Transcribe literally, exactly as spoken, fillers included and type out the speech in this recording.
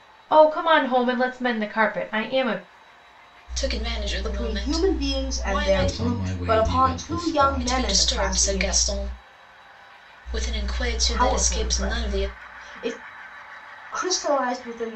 Oh, come on home and let's mend the carpet. I am a... Took advantage of the Between moment. Human beings and Why their group, but upon two young men in the class, said Gaston, with an inquietude that escapes none of the... It crystallized within